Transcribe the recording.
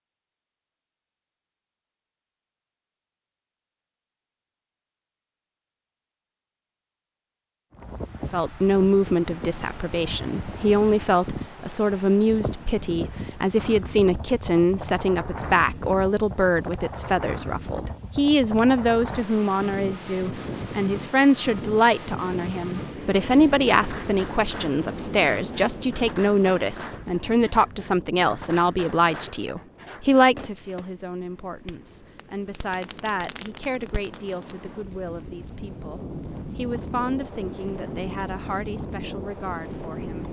Felt no movement of disapprobation. He only felt a sort of amused pity, as if he had seen a kitten setting up its back or a little bird with its feathers ruffled. He is one of those to whom honor is due, and his friends should delight to honor him. But if anybody asks any questions upstairs, just you take no notice, and turn the talk to something else, and I'll be obliged to you. He liked to feel his own importance, and besides that, he cared a great deal for the goodwill of these people. He was fond of thinking that they had a hearty special regard for him.